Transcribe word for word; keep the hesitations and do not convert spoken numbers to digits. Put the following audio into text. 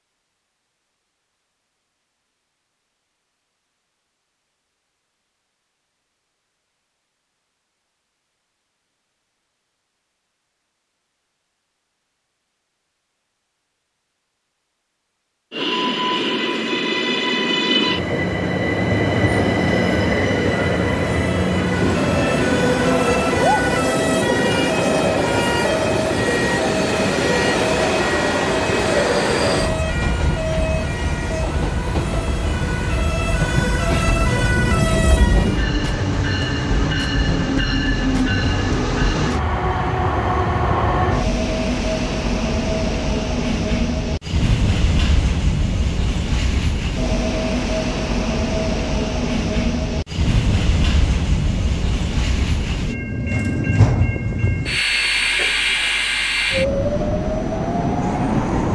(no speech)